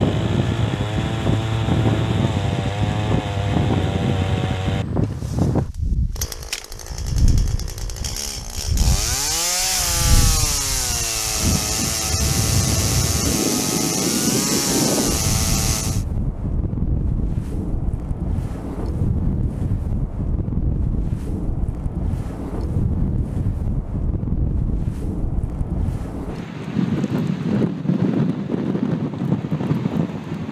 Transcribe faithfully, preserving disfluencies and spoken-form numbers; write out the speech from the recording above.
(no speech)